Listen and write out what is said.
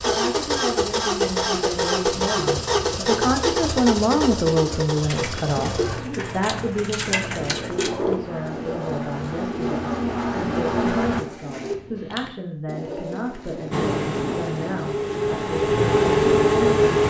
Packages like this have been taken away from them. If the consciousness went along with the rope when the link was cut off, that would be the first step towards concern for the whole body yesterday. The guilt resolves itself, whose actions then cannot but admit what is done now, after its